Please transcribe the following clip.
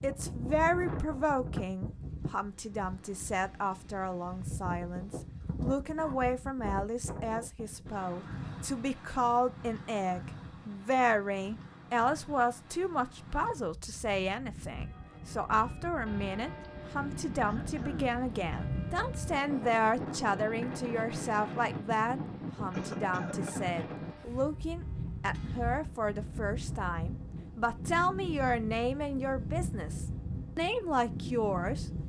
"It's very provoking," Humpty Dumpty said after a long silence, looking away from Alice as he spoke, "to be called an egg. Very." Alice was too much puzzled to say anything, so after a minute, Humpty Dumpty began again. "Don't stand there chattering to yourself like that," Humpty Dumpty said, looking at her for the first time. "But tell me your name and your business." "Name like yours,"